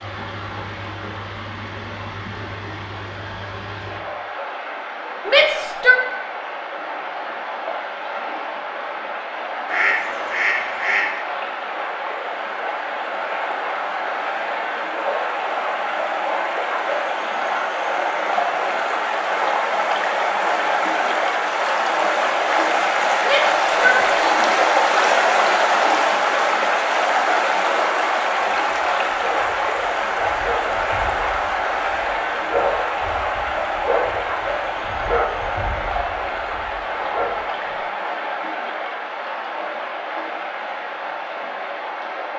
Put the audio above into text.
(no speech)